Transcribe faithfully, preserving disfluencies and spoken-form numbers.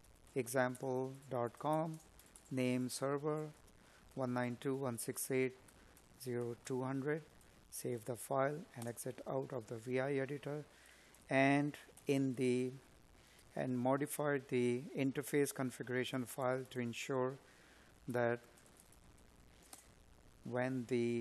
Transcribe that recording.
example dot com, name server one ninety-two dot one sixty-eight dot zero dot two hundred. Save the file and exit out of the V I editor, and in the and modify the interface configuration file to ensure that when the